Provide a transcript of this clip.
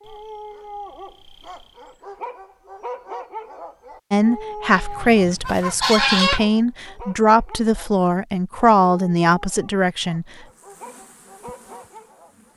Then, half crazed by the scorching pain, dropped to the floor and crawled in the opposite direction,